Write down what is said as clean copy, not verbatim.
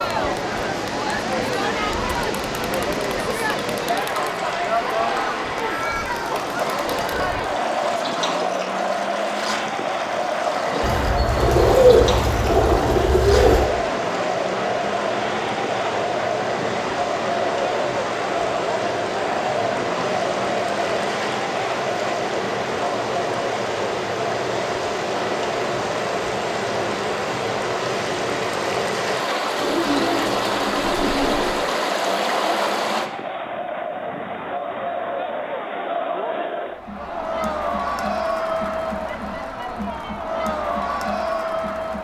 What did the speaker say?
(no speech)